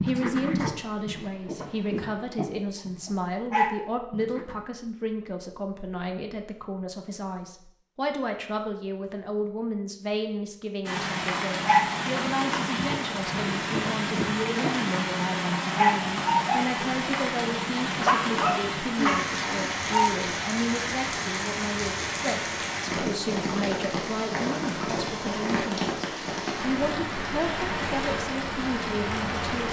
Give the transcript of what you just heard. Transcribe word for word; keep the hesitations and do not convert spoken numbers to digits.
He resumed his childish ways; he recovered his innocent smile, with the odd little puckers and wrinkles accompanying it at the corners of his eyes. "Why do I trouble you with an old woman's vain misgivings, Mademoiselle? You have announced his intention of spending three months of the year alone on the island of Boulogne. When I tell you that I refuse to submit to the opinion of this Lord Drury, I mean exactly what my lord—well, pursued the Major, quite means, with the infinite. We want a perfect feather safety and table, a two